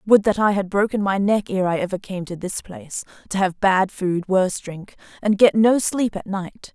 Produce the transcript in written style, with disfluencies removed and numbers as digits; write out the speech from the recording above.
Would that I had broken my neck ere I ever came to this place, to have bad food, worse drink, and get no sleep at night.